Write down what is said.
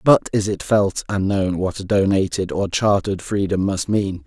But is it felt and known what a donated or chartered freedom must mean?